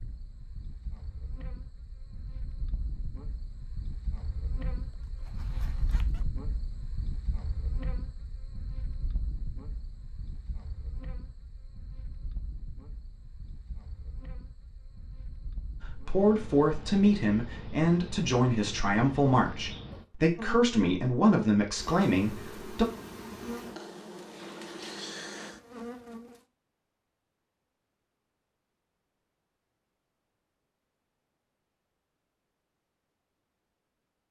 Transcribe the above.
poured forth to meet him and to join his triumphal march. They cursed me, and one of them exclaiming,